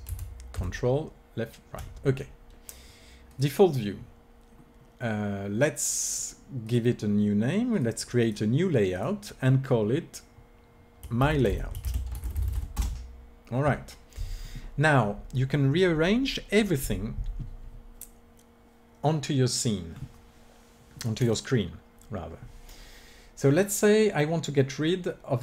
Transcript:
Control, left, right. Okay. Default view. Let's give it a new name. Let's create a new layout and call it My Layout. All right. Now you can rearrange everything onto your scene, onto your screen rather. So let's say I want to get rid of